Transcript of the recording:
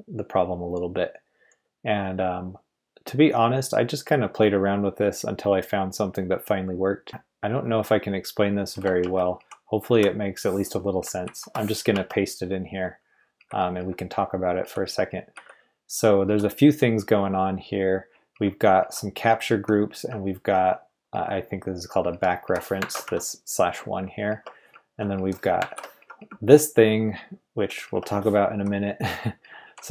the problem a little bit. And to be honest, I just kind of played around with this until I found something that finally worked. I don't know if I can explain this very well. Hopefully it makes at least a little sense. I'm just going to paste it in here and we can talk about it for a second. So there's a few things going on here. We've got some capture groups, and we've got, I think this is called a back reference, this /1 here. And then we've got this thing, which we'll talk about in a minute.